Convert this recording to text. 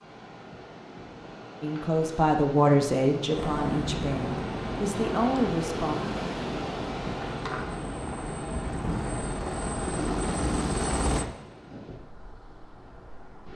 Being close by the water's edge upon each bank is the only response.